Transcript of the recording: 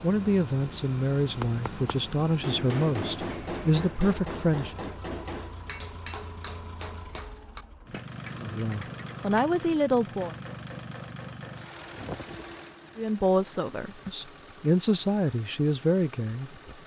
One of the events in Mary's life which astonishes her most is the perfect friendship. When I was a little boy, and bowl of silver. In society, she is very gay,